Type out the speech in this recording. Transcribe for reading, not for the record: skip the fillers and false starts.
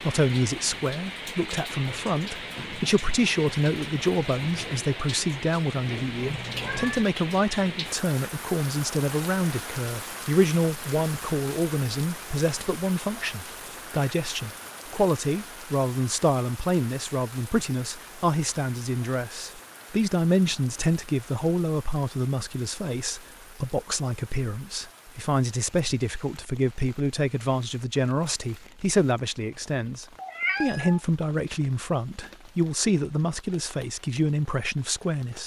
Not only is it square, looked at from the front, but you're pretty sure to note that the jawbones, as they proceed downward under the ear, tend to make a right-angled turn at the corners instead of a rounded curve. The original one-core organism possessed but one function: digestion. Quality, rather than style, and plainness, rather than prettiness, are his standards in dress. These dimensions tend to give the whole lower part of the muscular's face a box-like appearance. He finds it especially difficult to forgive people who take advantage of the generosity he so lavishly extends. Looking at him from directly in front, you will see that the muscular's face gives you an impression of squareness.